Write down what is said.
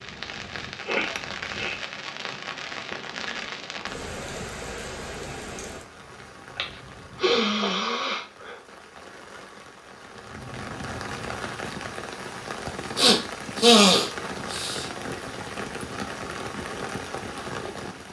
(no speech)